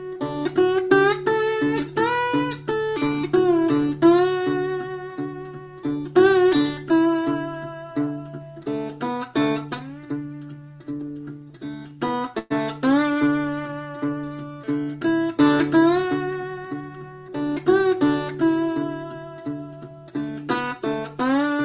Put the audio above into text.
(no speech)